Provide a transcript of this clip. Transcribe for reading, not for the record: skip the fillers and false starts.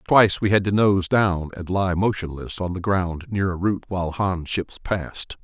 Twice we had to nose down and lie motionless on the ground near a route while Han ships passed.